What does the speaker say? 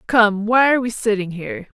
Come, why are we sitting here?